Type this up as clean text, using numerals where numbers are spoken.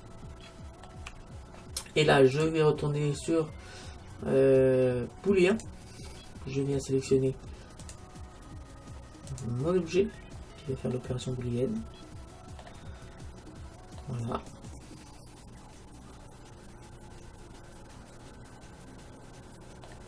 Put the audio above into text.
Et là, je vais retourner sur Boolean. Je viens sélectionner mon objet qui va faire l'opération booléenne. Voilà.